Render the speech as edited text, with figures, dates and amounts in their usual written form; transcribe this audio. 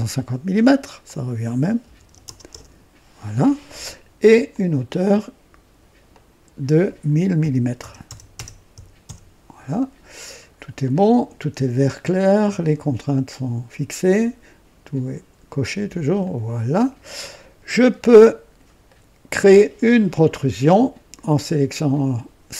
150 mm, ça revient même. Voilà. Et une hauteur de 1000 mm. Voilà. Tout est bon, tout est vert clair, les contraintes sont fixées, tout est coché toujours, voilà. Je peux créer une protrusion en sélectionnant